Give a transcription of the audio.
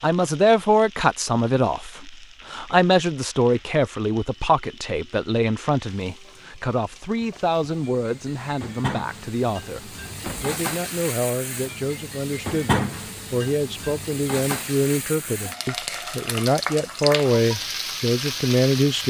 I must therefore cut some of it off. I measured the story carefully with a pocket tape that lay in front of me, cut off 3,000 words and handed them back to the author. They did not know, however, that Joseph understood them, for he had spoken to them through an interpreter. But were not yet far away, Joseph commanded his